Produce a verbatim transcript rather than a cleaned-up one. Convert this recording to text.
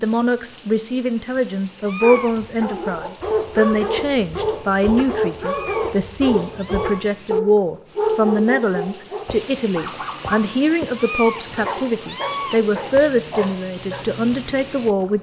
the monarchs receive intelligence of Bourbon's enterprise, then they changed, by a new treaty, the scene of the projected war from the Netherlands to Italy, and hearing of the Pope's captivity, they were further stimulated to undertake the war with